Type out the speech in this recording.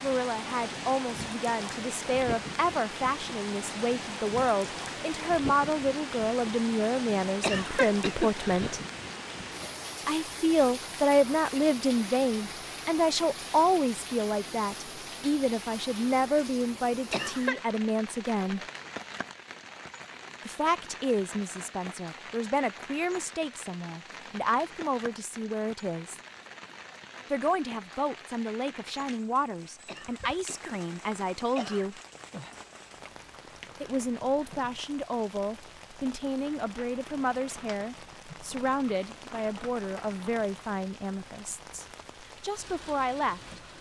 Marilla had almost begun to despair of ever fashioning this waif of the world into her model little girl of demure manners and prim deportment. I feel that I have not lived in vain, and I shall always feel like that, even if I should never be invited to tea at a manse again. The fact is, Mrs. Spencer, there's been a queer mistake somewhere, and I've come over to see where it is. They're going to have boats on the Lake of Shining Waters, and ice cream, as I told you. It was an old-fashioned oval containing a braid of her mother's hair, surrounded by a border of very fine amethysts. Just before I left,